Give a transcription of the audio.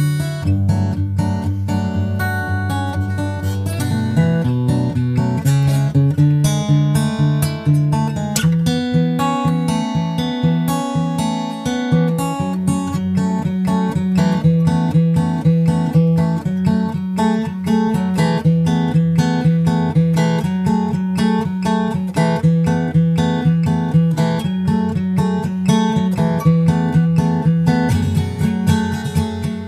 (no speech)